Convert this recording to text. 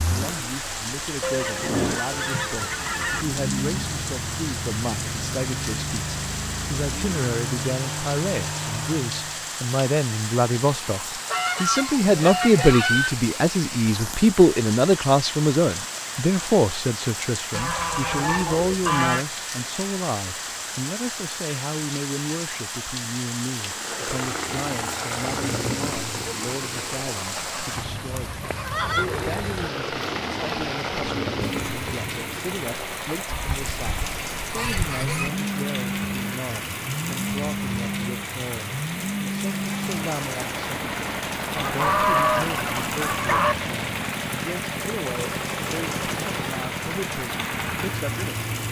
One week, Nikola Gregor arrived at this point. He had wrenched himself free from muck and staggered to his feet. His itinerary began in Piraeus in Greece and might end in Vladivostok. He simply had not the ability to be at his ease with people in another class from his own. Therefore, said Sir Tristram, you shall leave all your malice, and so will I, and let us essay how we may win worship between you and me, upon this giant Sir Madam the Lord of the Thousands, to destroy them. So Evangeline standing on the crossroads, sitting up, linked to his side, standing nice like his wearing to be nod, and walking like a rich hall. So Lamorak said, and going to the table with both words, against otherwise, there is not a ritual mixed up in it.